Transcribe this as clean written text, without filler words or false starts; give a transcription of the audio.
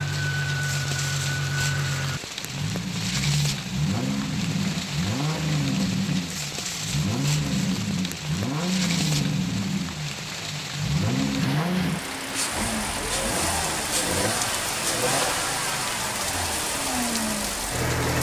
(no speech)